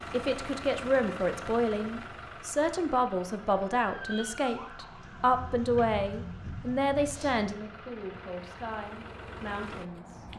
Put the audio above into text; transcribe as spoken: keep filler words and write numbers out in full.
if it could get room for its boiling. Certain bubbles have bubbled out and escaped, up and away, and there they stand in the cool, cold sky. Mountains.